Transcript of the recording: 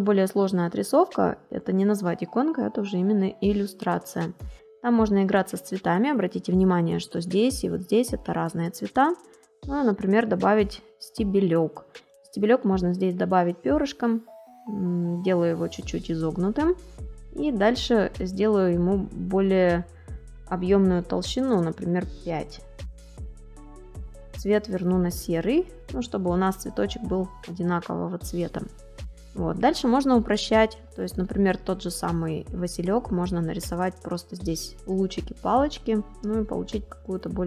более сложная отрисовка, это не назвать иконкой, это уже именно иллюстрация. Там можно играться с цветами, обратите внимание, что здесь и вот здесь это разные цвета. Ну, например, добавить стебелек. Стебелек можно здесь добавить перышком, делаю его чуть-чуть изогнутым. И дальше сделаю ему более объемную толщину, например, 5. Цвет верну на серый, ну, чтобы у нас цветочек был одинакового цвета. Вот. Дальше можно упрощать, то есть, например, тот же самый василек можно нарисовать просто здесь лучики, палочки, ну и получить какую-то более